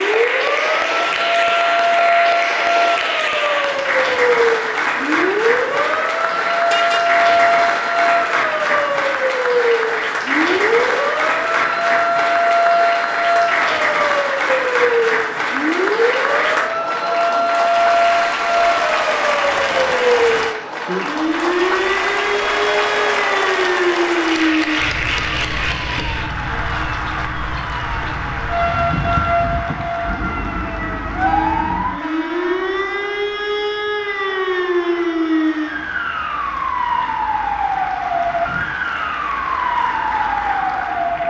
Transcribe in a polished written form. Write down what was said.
(no speech)